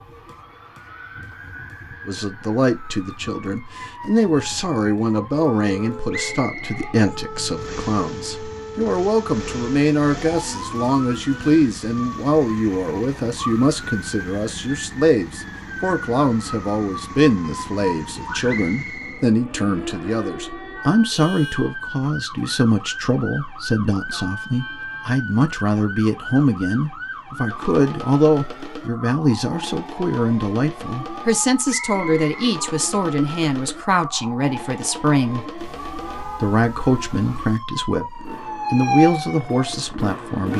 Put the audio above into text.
was a delight to the children, and they were sorry when a bell rang and put a stop to the antics of the clowns. "You are welcome to remain our guests as long as you please, and while you are with us, you must consider us your slaves, for clowns have always been the slaves of children." Then he turned to the others. "I'm sorry to have caused you so much trouble," said Dot softly. "I'd much rather be at home again, if I could, although your valleys are so queer and delightful." Her senses told her that each, with sword in hand, was crouching ready for the spring. The rag coachman cracked his whip, and the wheels of the horse's platform